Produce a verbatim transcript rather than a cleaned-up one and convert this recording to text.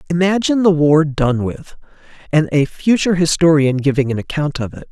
Imagine the war done with, and a future historian giving an account of it.